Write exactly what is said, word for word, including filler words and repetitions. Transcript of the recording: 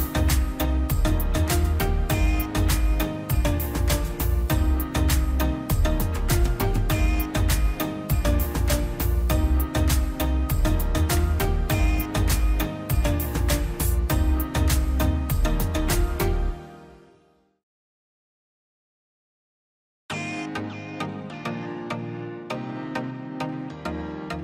(no speech)